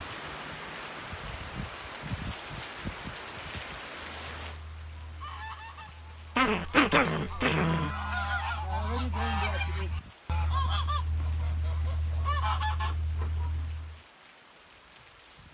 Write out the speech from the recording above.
(no speech)